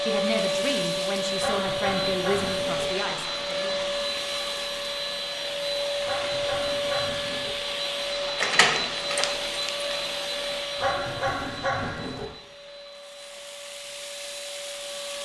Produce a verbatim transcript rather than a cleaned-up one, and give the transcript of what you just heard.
She had never dreamed when she saw her friend go whizzing across the ice.